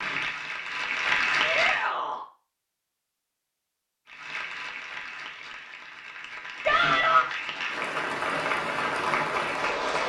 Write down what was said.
(no speech)